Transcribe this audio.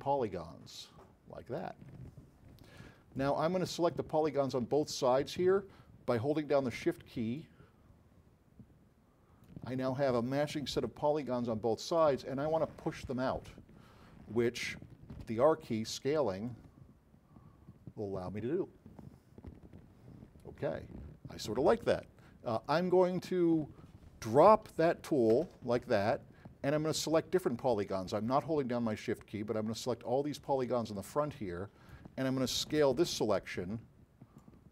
polygons like that. Now I'm going to select the polygons on both sides here by holding down the Shift key. I now have a matching set of polygons on both sides, and I want to push them out, which the R key, scaling, will allow me to do. Okay, I sort of like that. I'm going to drop that tool like that, and I'm going to select different polygons. I'm not holding down my Shift key, but I'm going to select all these polygons in the front here, and I'm going to scale this selection